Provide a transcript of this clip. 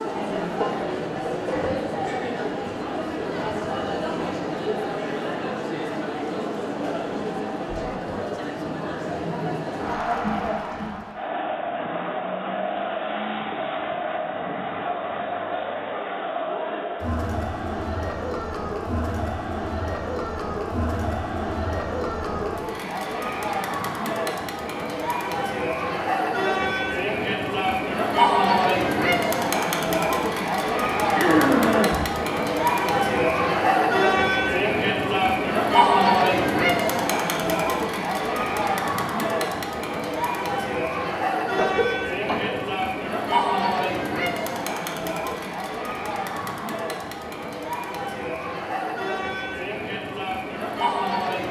(no speech)